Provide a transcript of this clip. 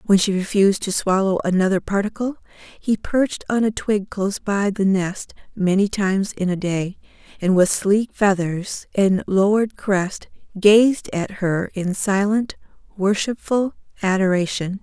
When she refused to swallow another particle, he perched on a twig close by the nest many times in a day, and with sleek feathers and lowered crest gazed at her in silent, worshipful adoration.